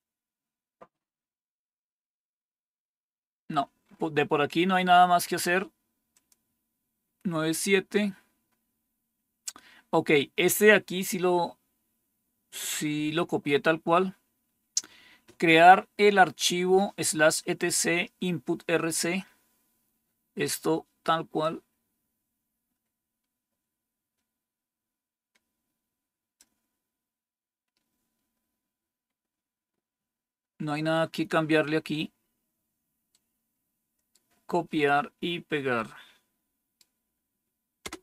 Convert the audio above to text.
No, de por aquí no hay nada más que hacer. 9,7. Ok, este de aquí sí lo copié tal cual. Crear el archivo /etc input rc. Esto tal cual. No hay nada que cambiarle aquí. Copiar y pegar.